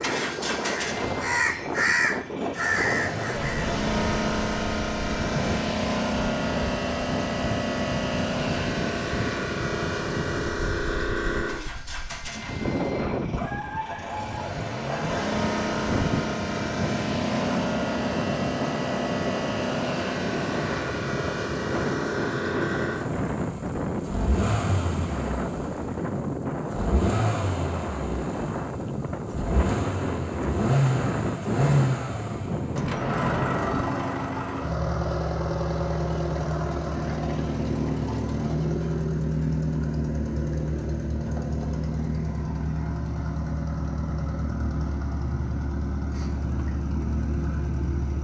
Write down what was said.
(no speech)